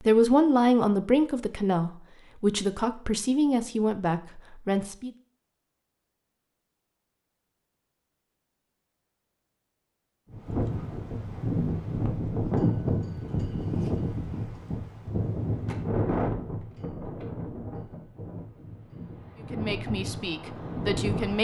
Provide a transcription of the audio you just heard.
There was one lying on the brink of the canal, which the cock, perceiving as he went back, ran speed. You can make me speak, that you can make